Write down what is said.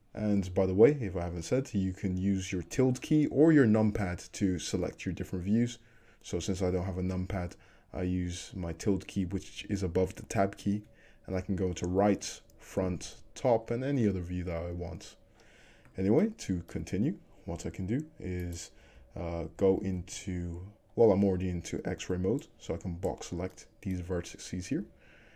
And by the way, if I haven't said, you can use your tilde key or your numpad to select your different views. So since I don't have a numpad, I use my tilde key, which is above the tab key, and I can go to right, front, top, and any other view that I want. Anyway, to continue, what I can do is go into, well, I'm already into X-ray mode, so I can box select these vertices here.